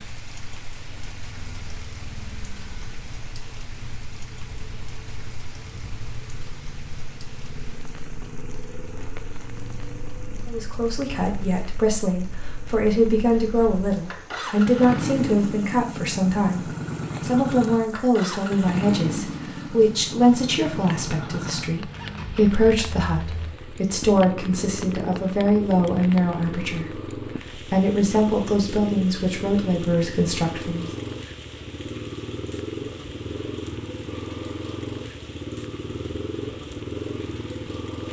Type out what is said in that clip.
It was closely cut, yet bristling, for it had begun to grow a little, and did not seem to have been cut for some time. Some of them were enclosed only by hedges, which lends a cheerful aspect to the street. We approached the hut. Its door consisted of a very low and narrow aperture, and it resembled those buildings which road laborers construct for these days.